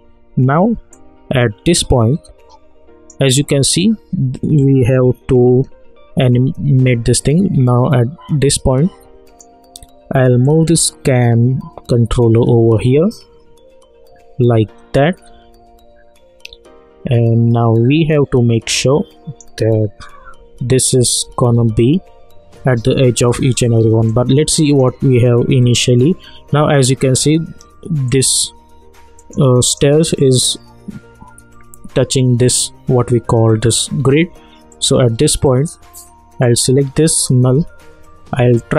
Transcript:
Now at this point, as you can see, we have to animate this thing. Now at this point, I'll move this cam controller over here like that, and now we have to make sure that this is gonna be at the edge of each and every one. But let's see what we have initially. Now as you can see, this stairs is touching this, what we call this grid. So at this point, I'll select this null. I'll try